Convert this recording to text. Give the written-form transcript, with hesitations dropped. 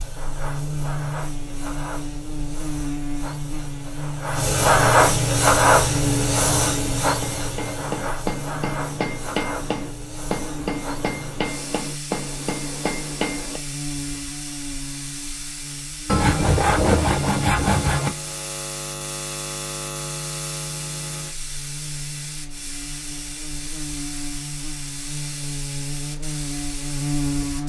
(no speech)